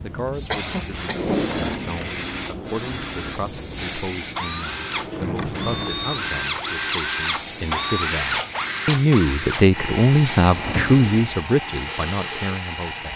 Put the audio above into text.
The guards were distributed in different zones according to the trust imposed on them. The most trusted of them were stationed in the citadel. They knew that they could only have the true use of riches by not caring about them.